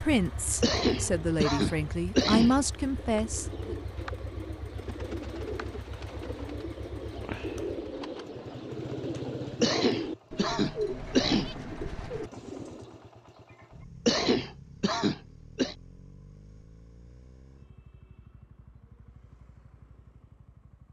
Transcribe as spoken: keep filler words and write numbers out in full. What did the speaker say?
"Prince," said the lady frankly, "I must confess."